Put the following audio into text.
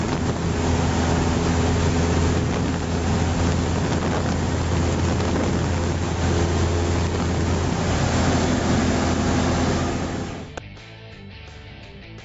(no speech)